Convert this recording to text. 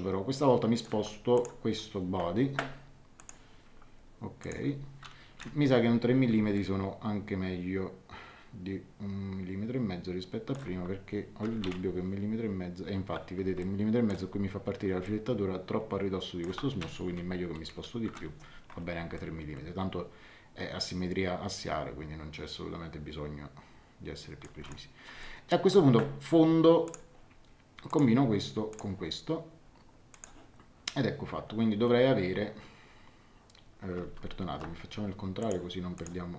Però questa volta mi sposto questo body, ok, mi sa che un 3 mm sono anche meglio di 1,5 mm rispetto a prima, perché ho il dubbio che 1,5 mm, e infatti vedete 1,5 mm qui mi fa partire la filettatura troppo a ridosso di questo smusso, quindi è meglio che mi sposto di più. Va bene anche 3 mm, tanto è asimmetria assiale, quindi non c'è assolutamente bisogno di essere più precisi. E a questo punto fondo, combino questo con questo ed ecco fatto. Quindi dovrei avere, perdonatemi, facciamo il contrario così non perdiamo